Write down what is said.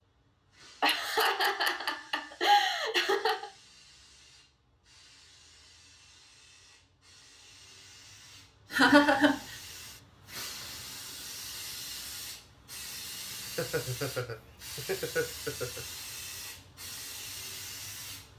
(no speech)